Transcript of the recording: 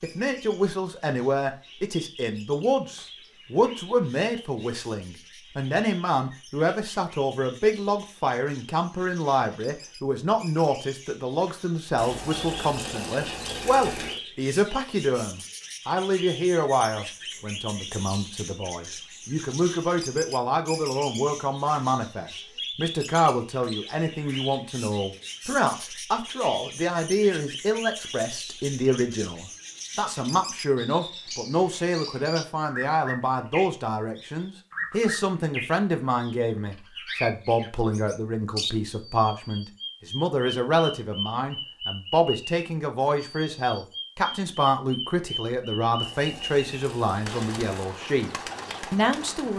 If nature whistles anywhere, it is in the woods. Woods were made for whistling, and any man who ever sat over a big log fire in camp or in library who has not noticed that the logs themselves whistle constantly, well, he is a pachyderm. I'll leave you here a while, went on the commander to the boy. You can look about a bit while I go below and work on my manifest. Mr. Carr will tell you anything you want to know. Perhaps, after all, the idea is ill expressed in the original. That's a map sure enough, but no sailor could ever find the island by those directions. Here's something a friend of mine gave me, said Bob, pulling out the wrinkled piece of parchment. His mother is a relative of mine, and Bob is taking a voyage for his health. Captain Spark looked critically at the rather faint traces of lines on the yellow sheet. Announced the